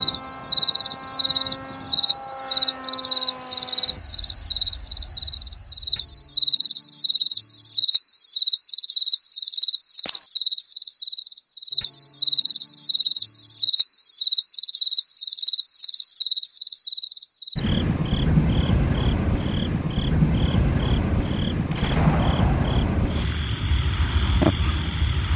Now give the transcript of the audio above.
(no speech)